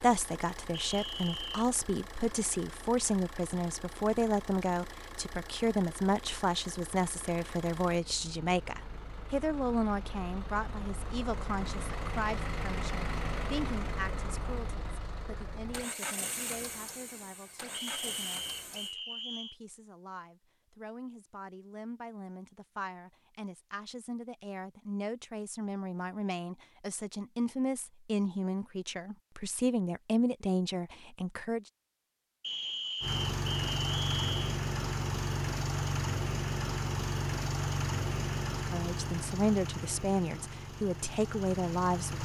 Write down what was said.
Thus they got to their ship and with all speed put to sea, forcing the prisoners before they let them go to procure them as much flesh as was necessary for their voyage to Jamaica. Hither Lolonois came, brought by his evil conscience that cried for punishment, thinking to act his cruelties, but the Indians within a few days after his arrival took him prisoner and tore him in pieces alive, throwing his body limb by limb into the fire and his ashes into the air, that no trace or memory might remain of such an infamous, inhuman creature. Perceiving their imminent danger, encouraged then surrendered to the Spaniards, who would take away their lives with